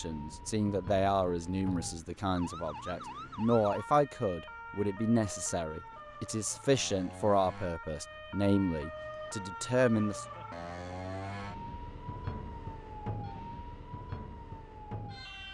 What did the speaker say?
seeing that they are as numerous as the kinds of objects, nor, if I could, would it be necessary. It is sufficient for our purpose, namely, to determine the...